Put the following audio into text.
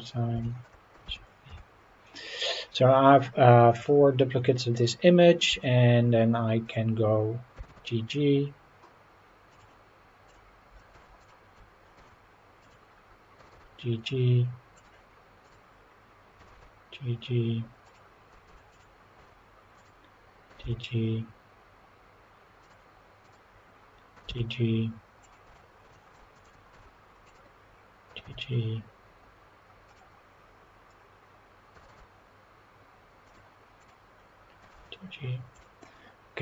So I have 4 duplicates of this image, and then I can go GG. GG. GG. GG. GG. GG. GG.